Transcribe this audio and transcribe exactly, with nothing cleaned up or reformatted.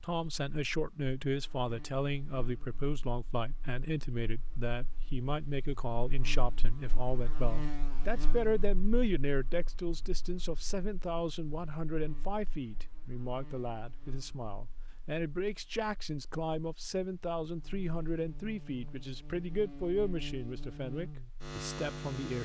Tom sent a short note to his father telling of the proposed long flight and intimated that he might make a call in Shopton if all went well. "That's better than millionaire Dexter's distance of seven thousand one hundred five feet, remarked the lad with a smile. "And it breaks Jackson's climb of seven thousand three hundred three feet, which is pretty good for your machine, Mister Fenwick." He stepped from the air